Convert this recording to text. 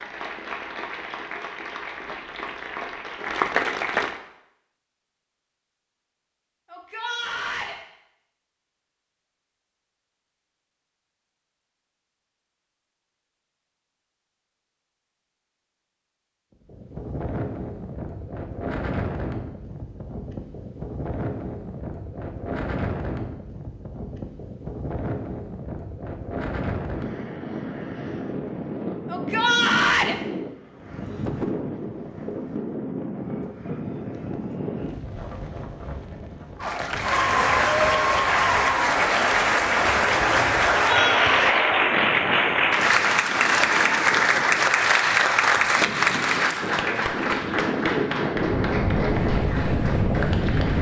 Oh, God! Oh, God!